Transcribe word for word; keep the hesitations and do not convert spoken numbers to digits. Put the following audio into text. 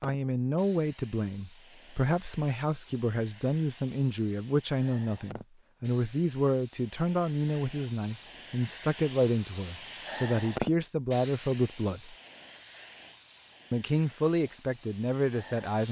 I am in no way to blame. Perhaps my housekeeper has done you some injury of which I know nothing." And with these words he turned on Nina with his knife and stuck it right into her, so that he pierced the bladder filled with blood. The king fully expected never to set eyes